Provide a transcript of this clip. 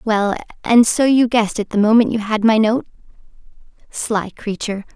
Well, and so you guessed it the moment you had my note? Sly creature.